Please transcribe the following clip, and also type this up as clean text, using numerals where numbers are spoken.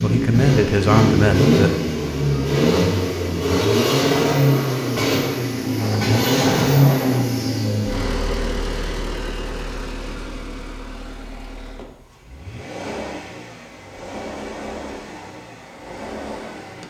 Well, he commanded his armed men that